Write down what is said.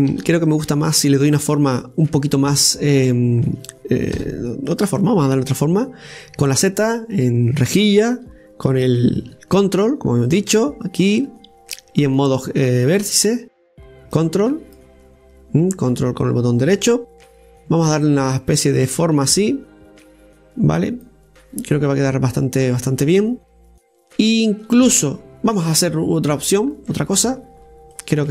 Creo que me gusta más si le doy una forma un poquito más... otra forma, vamos a darle otra forma. Con la Z en rejilla, con el control, como hemos dicho, aquí. Y en modo vértice, control. Control con el botón derecho. Vamos a darle una especie de forma así. Vale. Creo que va a quedar bastante bien. E incluso vamos a hacer otra opción, otra cosa. Creo que